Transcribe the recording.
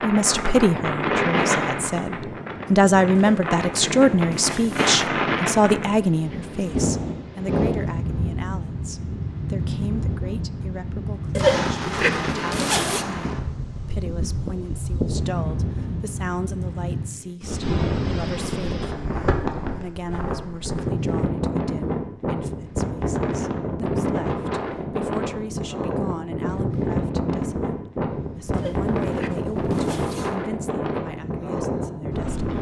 "We must pity her," Teresa had said, and as I remembered that extraordinary speech and saw the agony in her face, and the greater agony in Alan's, there came the great irreparable cleavage between our talents. The pitiless poignancy was dulled, the sounds and the lights ceased, the lovers faded from me, and again I was mercifully drawn into the dim, infinite spaces that was left before Teresa should be gone and Alan bereft and desolate. I saw the one way that lay open to me to convince them of my acquiescence in their destiny.